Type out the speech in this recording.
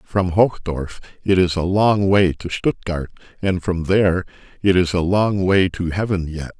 From Hochdorf it is a long way to Stuttgart, and from there it is a long way to heaven yet.